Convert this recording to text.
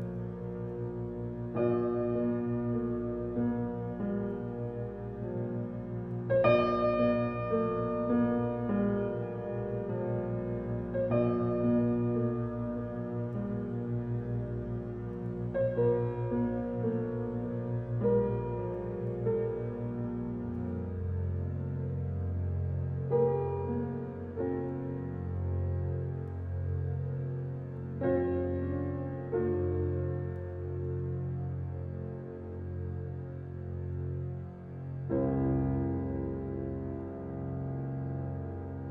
(no speech)